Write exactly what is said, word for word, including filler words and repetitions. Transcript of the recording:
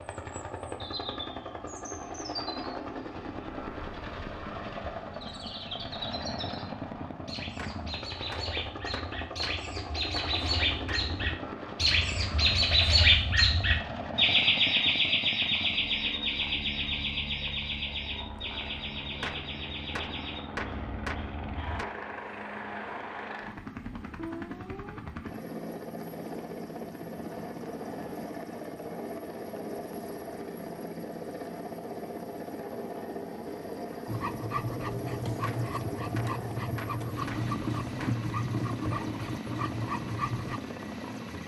(no speech)